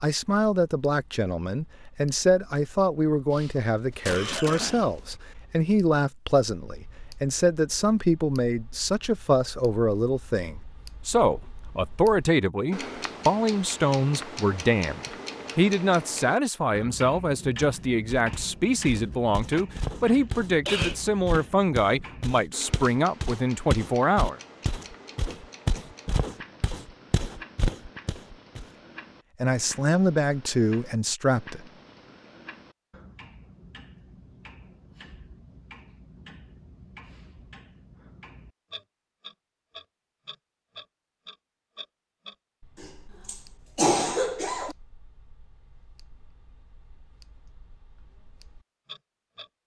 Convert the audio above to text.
I smiled at the black gentleman and said I thought we were going to have the carriage to ourselves, and he laughed pleasantly and said that some people made such a fuss over a little thing. So, authoritatively, falling stones were damned. He did not satisfy himself as to just the exact species it belonged to, but he predicted that similar fungi might spring up within 24 hours. And I slammed the bag to and strapped it.